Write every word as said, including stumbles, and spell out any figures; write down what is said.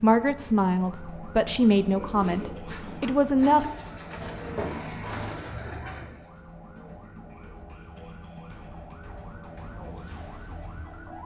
Margaret smiled, but she made no comment. It was enough.